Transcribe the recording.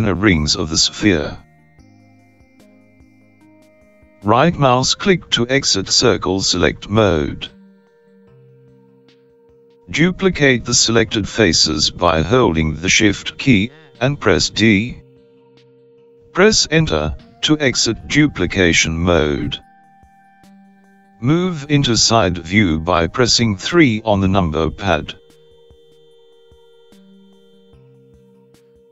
inner rings of the sphere. Right mouse click to exit circle select mode. Duplicate the selected faces by holding the Shift key and press D. Press Enter to exit duplication mode. Move into side view by pressing 3 on the number pad.